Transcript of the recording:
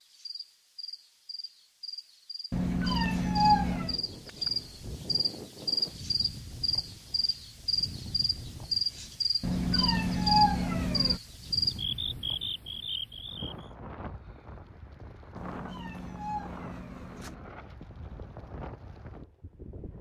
(no speech)